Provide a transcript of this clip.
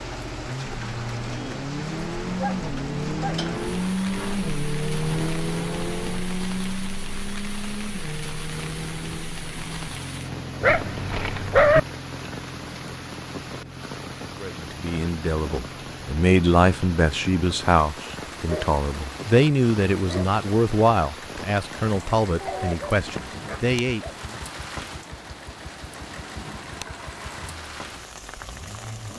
Be indelible, and made life in Bathsheba's house intolerable. They knew that it was not worthwhile to ask Colonel Talbot any questions. They ate.